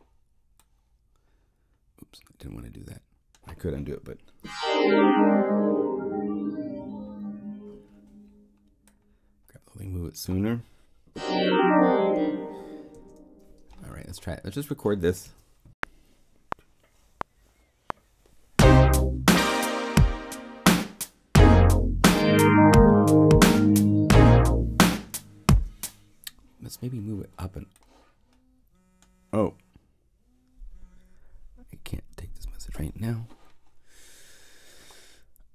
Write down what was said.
Oops, I didn't want to do that. I could undo it, but grab the thing, move it sooner. All right, let's try it. Let's just record this. Let's maybe move it up and oh, I can't take this message right now.